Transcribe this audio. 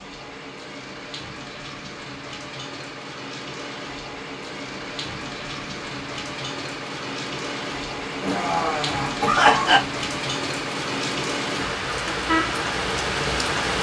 (no speech)